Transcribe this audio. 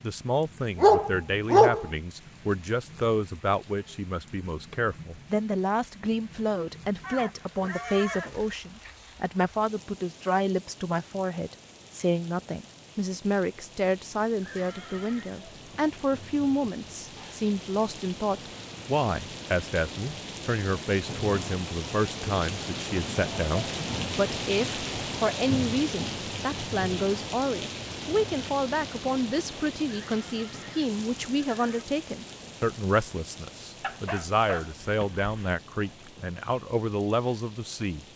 The small things of their daily happenings were just those about which he must be most careful. Then the last gleam flowed and fled upon the face of ocean, and my father put his dry lips to my forehead, saying nothing. Mrs. Merrick stared silently out of the window, and for a few moments seemed lost in thought. "Why?" asked Daphne, turning her face towards him for the first time since she had sat down. "But if, for any reason, that plan goes awry, we can fall back upon this prettily conceived scheme which we have undertaken." Certain restlessness, a desire to sail down that creek and out over the levels of the sea,